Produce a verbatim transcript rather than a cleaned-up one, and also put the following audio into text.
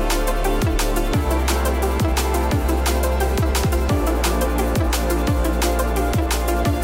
(no speech)